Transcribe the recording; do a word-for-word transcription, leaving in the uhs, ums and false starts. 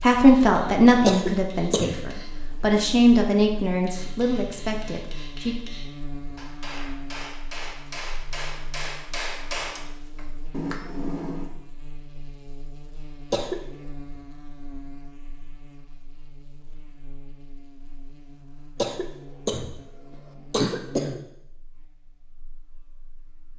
Catherine felt that nothing could have been safer, but ashamed of an ignorance little expected, she...